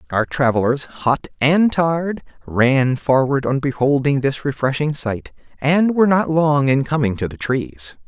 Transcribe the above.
Our travellers, hot and tired, ran forward on beholding this refreshing sight, and were not long in coming to the trees.